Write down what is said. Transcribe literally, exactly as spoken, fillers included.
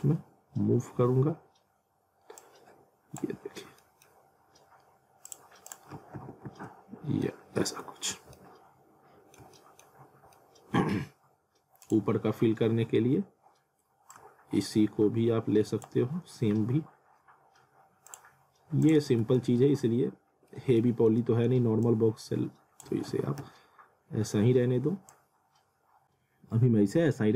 मैं मूव करूंगा, ये देखिए ये ऐसा कुछ ऊपर का फिल करने के लिए इसी को भी आप ले सकते हो, सेम भी। ये सिंपल चीज है, इसलिए हेवी पॉली तो है नहीं, नॉर्मल बॉक्स सेल, तो इसे आप ऐसा ही रहने दो। अभी मैं इसे ऐसा ही